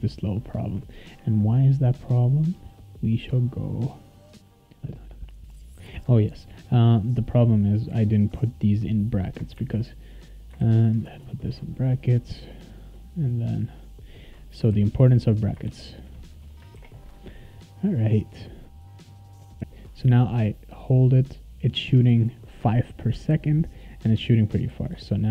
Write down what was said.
this little problem. And why is that problem? We shall go. Oh yes, the problem is I didn't put these in brackets because I put this in brackets, and then so the importance of brackets. All right, so now I hold it, it's shooting 5 per second and it's shooting pretty far. So now